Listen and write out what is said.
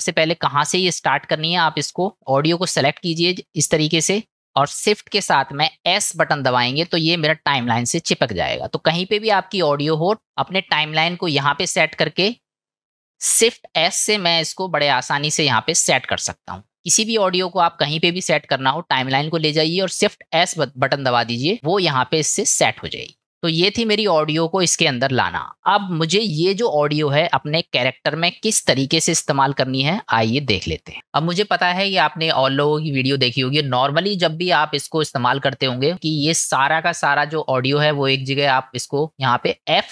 सबसे पहले कहाँ से ये स्टार्ट करनी है, आप इसको ऑडियो को सेलेक्ट कीजिए इस तरीके से और शिफ्ट के साथ में S बटन दबाएंगे तो ये मेरा टाइमलाइन से चिपक जाएगा। तो कहीं पे भी आपकी ऑडियो हो, अपने टाइमलाइन को यहाँ पे सेट करके शिफ्ट S से मैं इसको बड़े आसानी से यहाँ पे सेट कर सकता हूँ। किसी भी ऑडियो को आप कहीं पे भी सेट करना हो, टाइमलाइन को ले जाइए और शिफ्ट S बटन दबा दीजिए, वो यहाँ पे इससे सेट हो जाएगी। तो ये थी मेरी ऑडियो को इसके अंदर लाना। अब मुझे ये जो ऑडियो है अपने कैरेक्टर में किस तरीके से इस्तेमाल करनी है, आइए देख लेते हैं। अब मुझे पता है कि आपने और लोगों की वीडियो देखी होगी, नॉर्मली जब भी आप इसको इस्तेमाल करते होंगे कि ये सारा का सारा जो ऑडियो है वो एक जगह आप इसको यहाँ पे